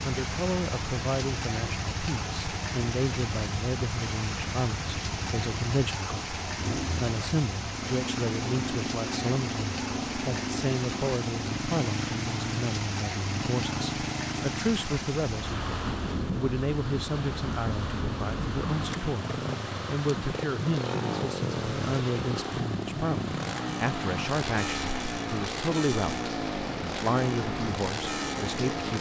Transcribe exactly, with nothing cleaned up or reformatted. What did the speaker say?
under color of providing for national peace endangered by the neighborhood of English armies, was a convention called, an assembly which, though it meets with like solemnity, has the same authority as a parliament in raising money and levying forces. A truce with the rebels, he hoped, would enable his subjects in Ireland to provide for their own support, and would procure him the assistance of the army against the English parliament. After a sharp action, he was totally routed, and flying with a few horse, escaped to